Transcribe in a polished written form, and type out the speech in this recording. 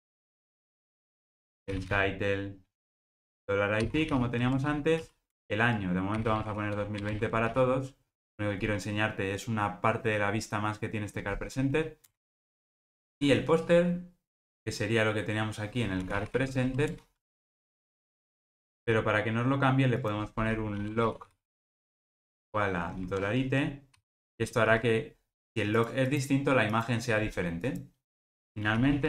el title $IT, como teníamos antes, el año, de momento vamos a poner 2020 para todos. Lo único que quiero enseñarte es una parte de la vista más que tiene este Card Presenter. Y el póster, que sería lo que teníamos aquí en el Card Presenter. Pero para que nos lo cambie le podemos poner un log igual a $IT. Y esto hará que si el log es distinto, la imagen sea diferente. Finalmente,